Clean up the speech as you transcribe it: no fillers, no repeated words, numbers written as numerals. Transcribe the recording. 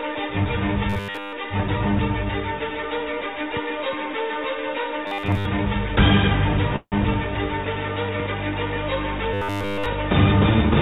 (no speech)